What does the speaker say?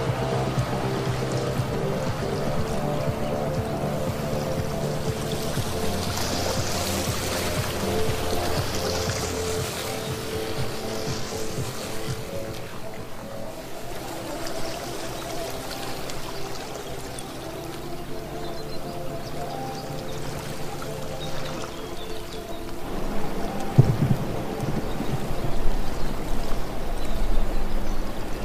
(no speech)